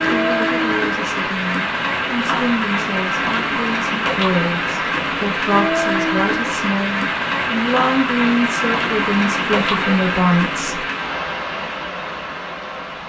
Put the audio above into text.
Or look at the US again. Incident details artworks and photos, where frogs as white as snow and long green silk ribbons floated from their bonnets.